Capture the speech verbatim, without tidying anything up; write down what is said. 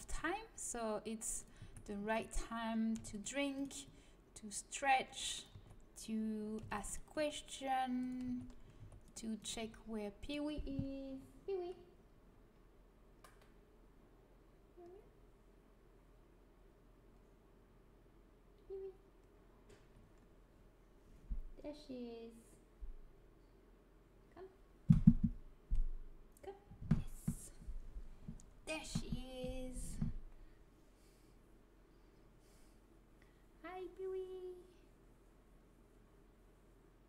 time, so it's the right time to drink, to stretch, to ask questions, to check where Pee-wee is. Pee-wee. Pee-wee. There she is. Come. Come. Yes. There she is. Hi, Pee-wee.